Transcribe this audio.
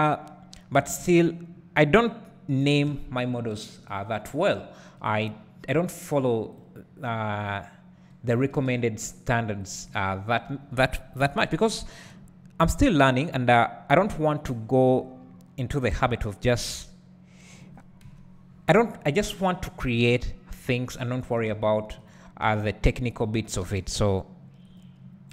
But still, I don't name my models that well. I don't follow the recommended standards that much, because I'm still learning, and I don't want to go into the habit of I just want to create things and don't worry about the technical bits of it. So